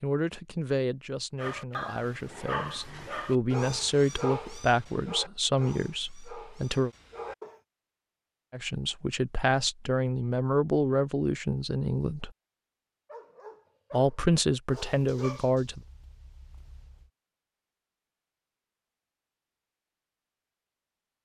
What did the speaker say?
In order to convey a just notion of Irish affairs, it will be necessary to look backwards some years, and to actions which had passed during the memorable revolutions in England. All princes pretend a regard to